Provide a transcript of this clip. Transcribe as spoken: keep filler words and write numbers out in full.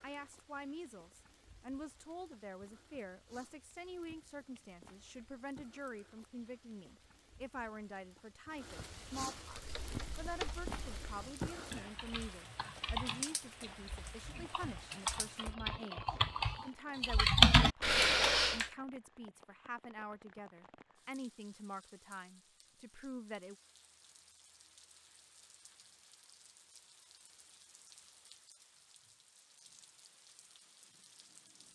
I asked why measles, and was told that there was a fear lest extenuating circumstances should prevent a jury from convicting me if I were indicted for typhus, smallpox, but that a verdict would probably be obtained for measles, a disease which could be sufficiently punished in a person of my age. Sometimes I would feel the pulse and count its beats for half an hour together, anything to mark the time, to prove that it